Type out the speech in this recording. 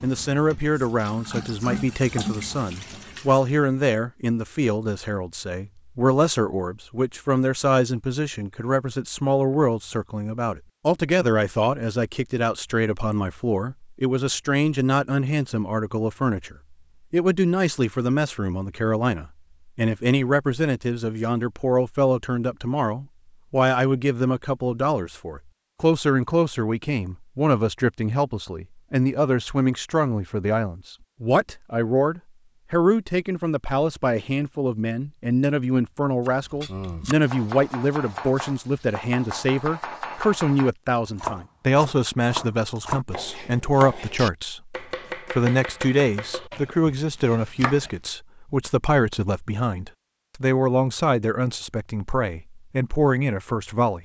In the center appeared a round such as might be taken for the sun, while here and there, in the field, as heralds say, were lesser orbs, which from their size and position could represent smaller worlds circling about it. Altogether, I thought, as I kicked it out straight upon my floor, it was a strange and not unhandsome article of furniture. It would do nicely for the mess room on the Carolina, and if any representatives of yonder poor old fellow turned up tomorrow, why, I would give them a couple of dollars for it. Closer and closer we came, one of us drifting helplessly, and the other swimming strongly for the islands. "What?" I roared. "Heru taken from the palace by a handful of men, and none of you infernal rascals, none of you white-livered abortions lifted a hand to save her? Curse on you 1,000 times." They also smashed the vessel's compass, and tore up the charts. For the next 2 days, the crew existed on a few biscuits, which the pirates had left behind. They were alongside their unsuspecting prey, and pouring in a first volley.